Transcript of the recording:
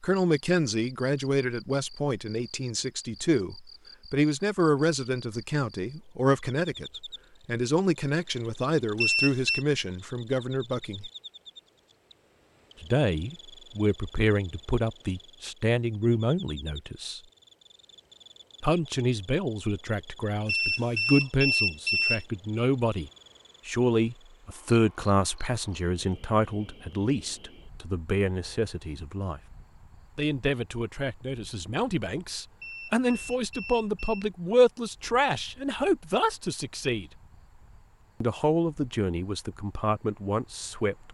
Colonel Mackenzie graduated at West Point in 1862, but he was never a resident of the county or of Connecticut, and his only connection with either was through his commission from Governor Buckingham. Today, we're preparing to put up the standing room only notice. Punch and his bells would attract crowds, but my good pencils attracted nobody. Surely, a third-class passenger is entitled at least to the bare necessities of life. They endeavour to attract notice as mountebanks, and then foist upon the public worthless trash, and hope thus to succeed. The whole of the journey was the compartment once swept